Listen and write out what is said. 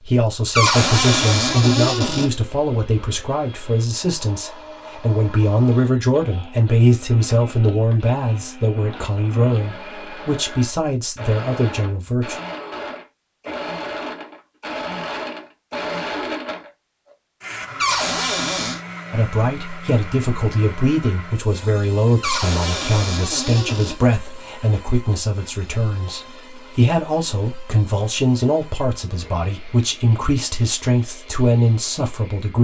He also sent for physicians and did not refuse to follow what they prescribed for his assistance, and went beyond the river Jordan and bathed himself in the warm baths that were at Kali-Rhoe, which besides their other general virtue. At upright, he had a difficulty of breathing, which was very loathsome on account of the stench of his breath and the quickness of its returns. He had also convulsions in all parts of his body, which increased his strength to an insufferable degree.